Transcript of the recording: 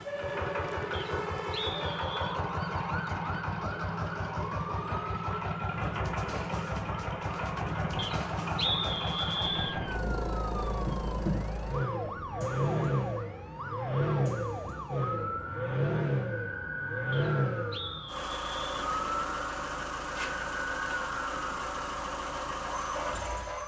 (no speech)